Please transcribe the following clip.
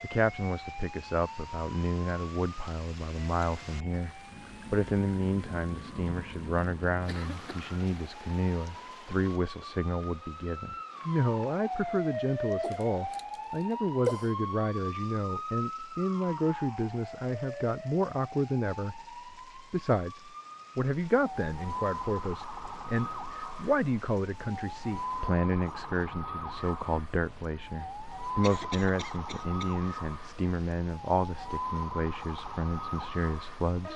The captain was to pick us up about noon at a woodpile about a mile from here, but if in the meantime the steamer should run aground and we should need this canoe, a 3-whistle signal would be given. No, I prefer the gentlest of all. I never was a very good rider, as you know, and in my grocery business I have got more awkward than ever. Besides... What have you got then? Inquired Porthos. And why do you call it a country seat? Planned an excursion to the so-called Dirt Glacier, the most interesting to Indians and steamermen of all the Stickeen glaciers from its mysterious floods.